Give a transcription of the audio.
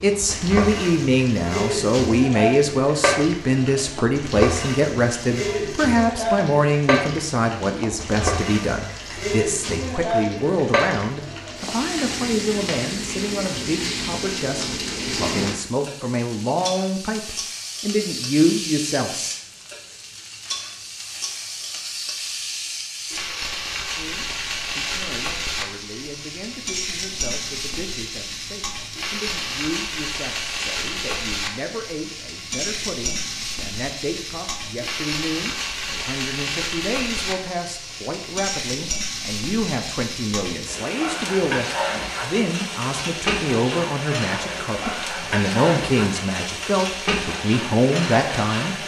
It's nearly evening now, so we may as well sleep in this pretty place and get rested. Perhaps by morning we can decide what is best to be done. This they quickly whirled around to find a funny little man sitting on a big copper chest, puffing smoke from a long pipe. And didn't you yourself? And began to busy herself with the dishes at the sink. And didn't you yourself say that you never ate a better pudding than that date pop yesterday noon? 150 days will pass quite rapidly, and you have 20 million slaves to deal with. Then Ozma took me over on her magic carpet, and the Gnome King's magic belt took me home that time.